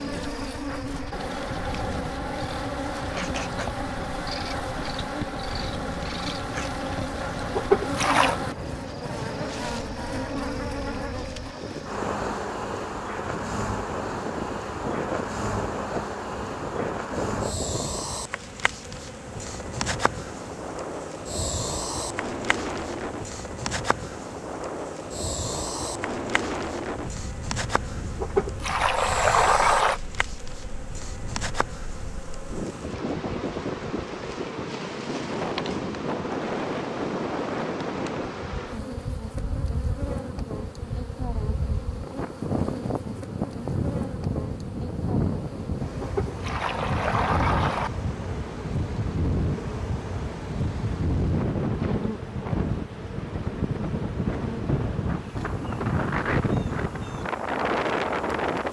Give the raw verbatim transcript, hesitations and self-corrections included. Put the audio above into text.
(no speech)